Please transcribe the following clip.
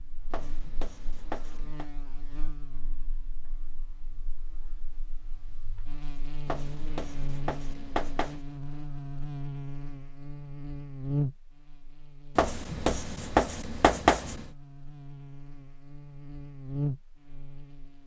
(no speech)